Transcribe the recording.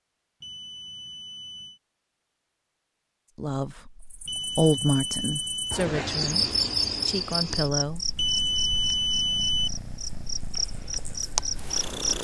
Love. Old Martin. Sir Richmond. Cheek on pillow.